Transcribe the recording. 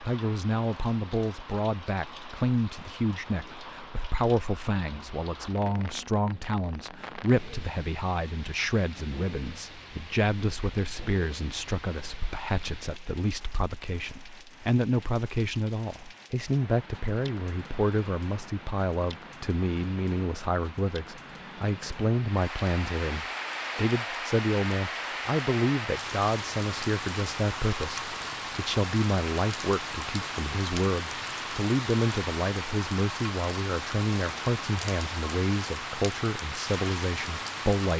Tiger was now upon the bull's broad back, clinging to the huge neck with powerful fangs, while its long, strong talons ripped the heavy hide into shreds and ribbons. It jabbed us with their spears and struck at us with the hatchets at the least provocation, and at no provocation at all. Hastening back to Perry, where he pored over a musty pile of, to me, meaningless hieroglyphics, I explained my plan to him. "David," said the old man, "I believe that God sent us here for just that purpose. It shall be my life work to teach them His word, to lead them into the light of His mercy while we are training their hearts and hands in the ways of culture and civilization." Bull